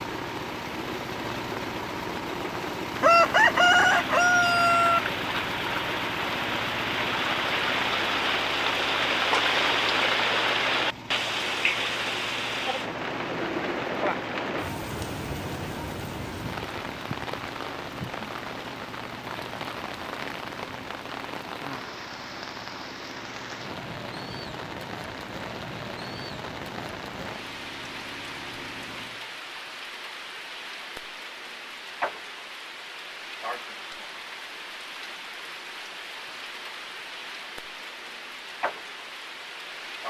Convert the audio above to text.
(no speech)